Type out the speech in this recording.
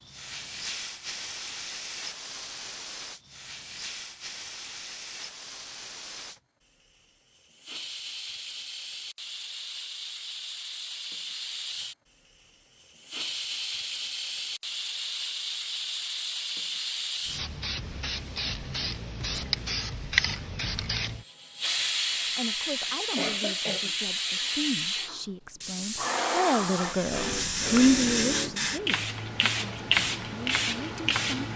And of course, I don't believe you should judge the thing, she explained. Well, little girl, whom do you wish to see? He asked politely. Shall I do something